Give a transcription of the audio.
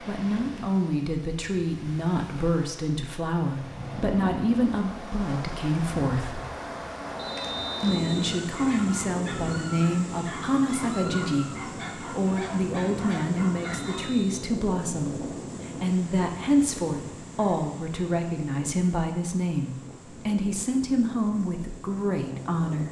But not only did the tree not burst into flower, but not even a bud came forth. Man should call himself by the name of Hana-Saka-Jiji, or the old man who makes the trees to blossom, and that henceforth all were to recognize him by this name. And he sent him home with great honor.